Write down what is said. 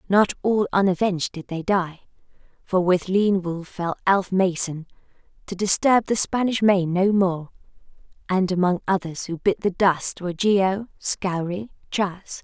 Not all unavenged did they die, for with Leanwulf fell Alf Mason, to disturb the Spanish Main no more, and among others who bit the dust were Geo, Scowry, Chas,